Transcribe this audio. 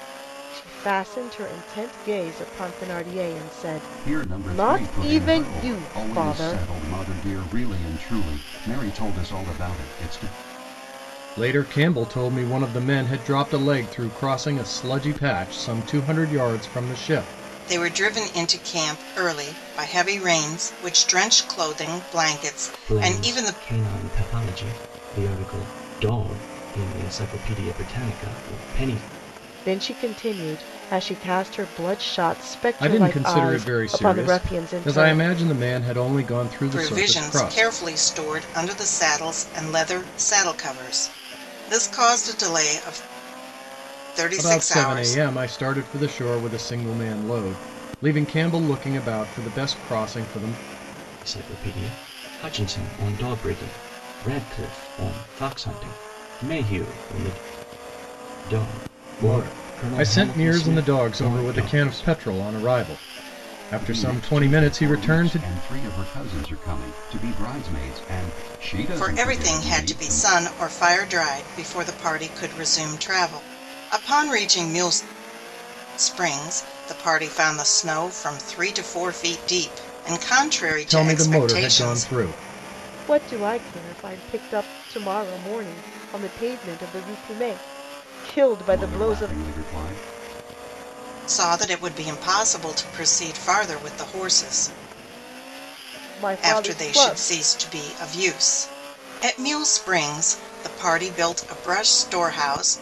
She fastened her intent gaze upon Thénardier and said, "Here, not even you, father." Settled, mother dear, really and truly. Mary told us all about it. It's Later, Campbell told me one of the men had dropped a leg through crossing a sludgy patch some 200 yards from the ship. They were driven into camp early by heavy rains, which drenched clothing, blankets, and even the canine pathology. The article "Dog" in the Encyclopedia Britannica with penny. Then she continued, as she cast her bloodshot, spectre-like eyes upon the ruffians in turn. As I imagine the man had only gone through the surface crust. Carefully stored under the saddles and leather saddle covers. This caused a delay of 36 hours. About 7 a.m. I started for the shore with a single-man load, leaving Campbell looking about for the best crossing for them. Encyclopedia. Hutchinson on dog breaking. Radcliffe on fox hunting. Mayhew on the dog. I sent Mears and the dogs over with a can of petrol on arrival. After some 20 minutes, he returned to... And 3 of her cousins are coming to be bridesmaids, and she doesn't... For everything had to be sun or fire dried before the party could resume travel. Upon reaching Mule Springs, the party found the snow from 3 to 4 feet deep, and contrary to expectations... Tell me the motor had gone through. What do I care if I'm picked up tomorrow morning on the pavement of the Rue Plumet, killed by the blows of... Saw that it would be impossible to proceed farther with the horses after they should cease to be of use. At Mule Springs, the party built a brush storehouse